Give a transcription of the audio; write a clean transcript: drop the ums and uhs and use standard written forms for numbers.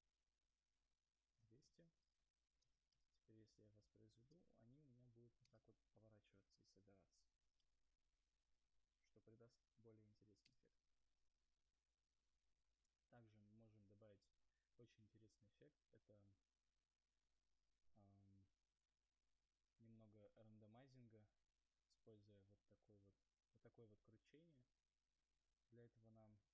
200. Теперь, если я воспроизведу, они у меня будут вот так вот поворачиваться и собираться, что придаст более интересный эффект. Также мы можем добавить очень интересный эффект. Это немного рандомайзинга, используя вот такое вот кручение. Для этого нам